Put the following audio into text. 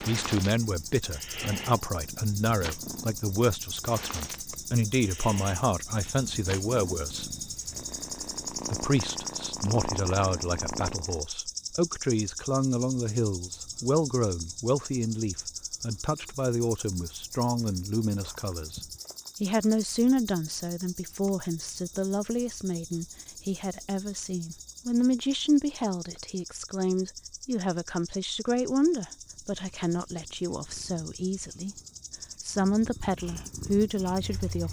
These two men were bitter and upright and narrow, like the worst of Scotsmen, and indeed, upon my heart, I fancy they were worse. The priest snorted aloud like a battle horse. Oak trees clung along the hills, well-grown, wealthy in leaf, and touched by the autumn with strong and luminous colours. He had no sooner done so than before him stood the loveliest maiden he had ever seen. When the magician beheld it, he exclaimed, "You have accomplished a great wonder, but I cannot let you off so easily." Summoned the pedlar, who, delighted with the